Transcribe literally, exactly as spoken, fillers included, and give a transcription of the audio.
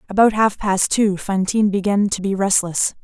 About half past two, Fantine began to be restless.